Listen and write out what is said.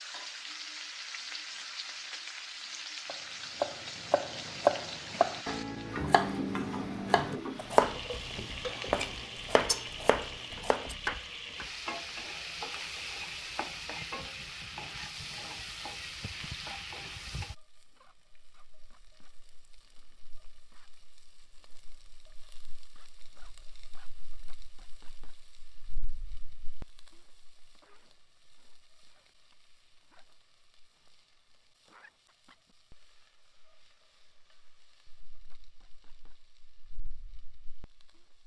(no speech)